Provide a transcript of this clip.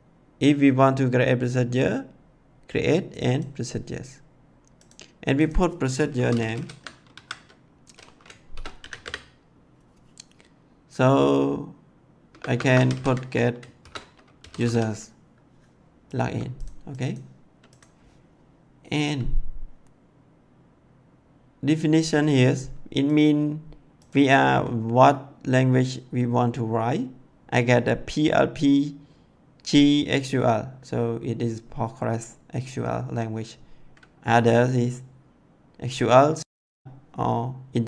If we want to create a procedure, create and procedures. And we put procedure name. So I can put get users login. Okay. And definition here, it means we are what language we want to write. I get a PLP GXUL, so it is Postgres SQL language. Others is SQL or